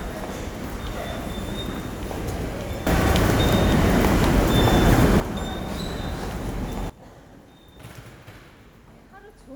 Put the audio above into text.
(no speech)